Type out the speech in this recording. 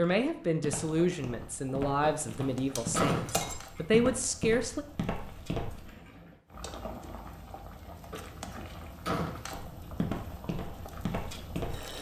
There may have been disillusionments in the lives of the medieval saints, but they would scarcely...